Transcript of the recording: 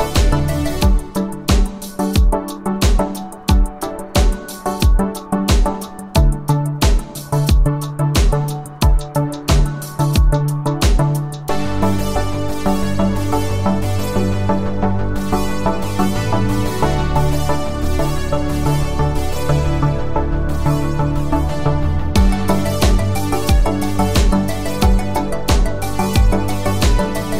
(no speech)